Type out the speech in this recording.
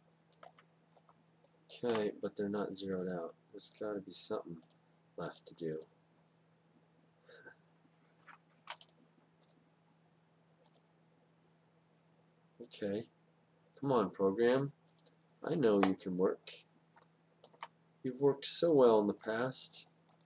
Okay, but they're not zeroed out. There's got to be something left to do. Okay, come on, program. I know you can work. You've worked so well in the past.